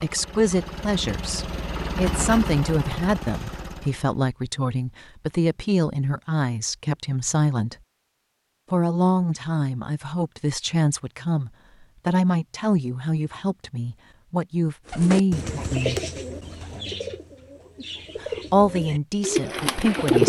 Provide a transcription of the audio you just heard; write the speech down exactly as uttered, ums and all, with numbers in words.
exquisite pleasures. It's something to have had them, he felt like retorting, but the appeal in her eyes kept him silent. For a long time I've hoped this chance would come, that I might tell you how you've helped me, what you've made me. All the indecent, ubiquitous